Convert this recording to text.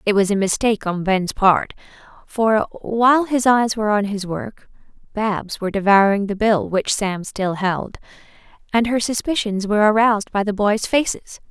It was a mistake on Ben's part, for while his eyes were on his work, Babs were devouring the bill which Sam still held, and her suspicions were aroused by the boys' faces,